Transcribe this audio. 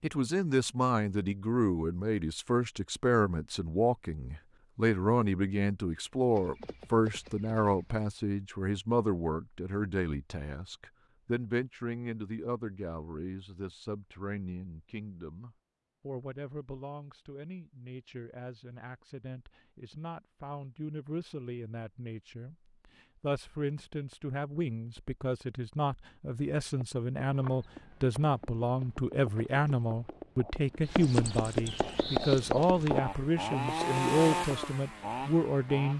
It was in this mind that he grew and made his first experiments in walking. Later on he began to explore, first the narrow passage where his mother worked at her daily task, then venturing into the other galleries of this subterranean kingdom. For whatever belongs to any nature as an accident is not found universally in that nature. Thus, for instance, to have wings, because it is not of the essence of an animal, does not belong to every animal, would take a human body, because all the apparitions in the Old Testament were ordained